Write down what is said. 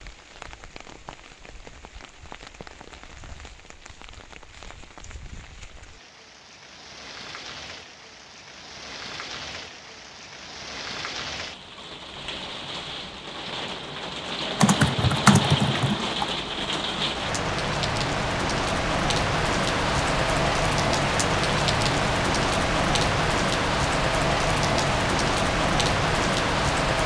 (no speech)